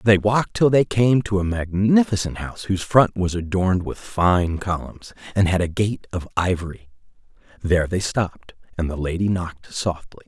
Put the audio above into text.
They walked till they came to a magnificent house whose front was adorned with fine columns and had a gate of ivory. There they stopped, and the lady knocked softly.